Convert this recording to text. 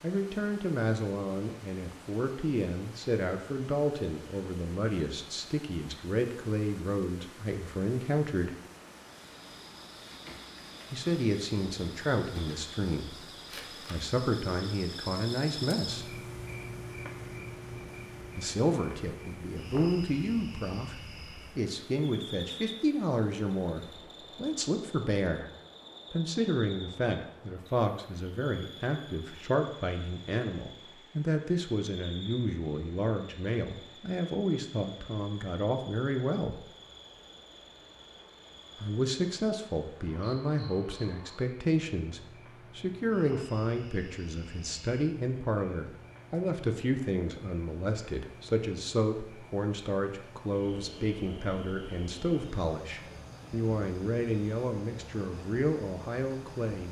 I return to Massillon and at 4 p.m. set out for Dalton over the muddiest, stickiest red clay roads I ever encountered. He said he had seen some trout in the stream. By supper time he had caught a nice mess. A silver tip would be a boon to you, Prof. Its skin would fetch $50 or more. Let's look for bear. Considering the fact that a fox is a very active, sharp-biting animal, and that this was an unusually large male, I have always thought Tom got off very well. I was successful beyond my hopes and expectations, securing fine pictures of his study and parlor. I left a few things unmolested, such as soap, cornstarch, cloves, baking powder, and stove polish. You are in red and yellow mixture of real Ohio clay